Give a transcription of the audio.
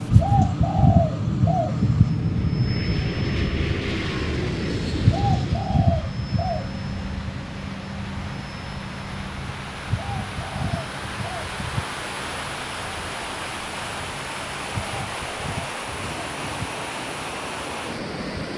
(no speech)